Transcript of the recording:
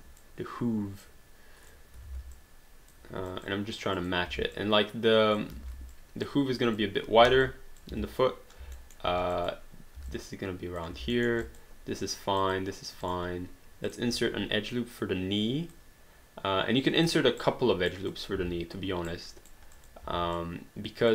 hoof, and I'm just trying to match it. And like the hoof is going to be a bit wider than the foot. This is going to be around here. This is fine. This is fine. Let's insert an edge loop for the knee, and you can insert a couple of edge loops for the knee, to be honest, because